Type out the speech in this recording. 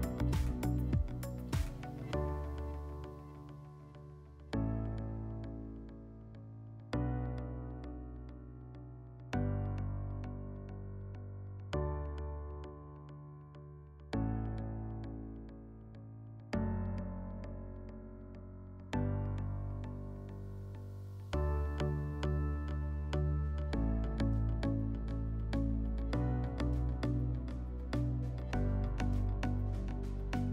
(no speech)